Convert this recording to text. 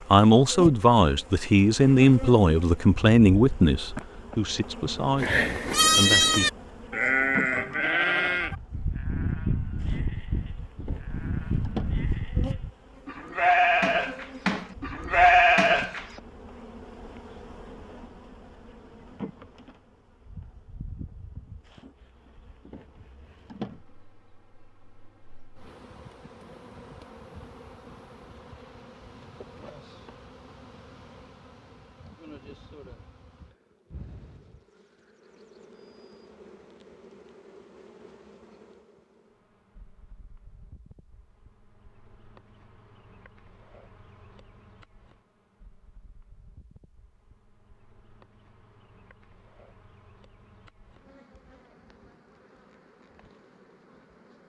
I am also advised that he is in the employ of the complaining witness, who sits beside him, and that he... Just sort of